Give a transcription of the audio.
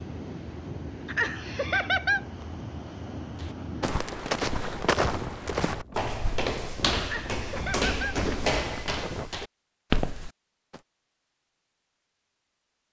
(no speech)